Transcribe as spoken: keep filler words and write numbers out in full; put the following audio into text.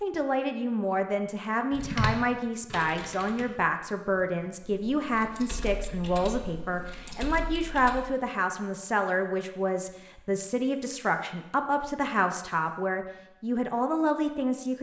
delighted you more than to have me tie my geese bags on your backs or burdens, give you hats and sticks and rolls of paper, and let you travel to the house from the cellar, which was the city of destruction, up up to the housetop, where you had all the lovely things you could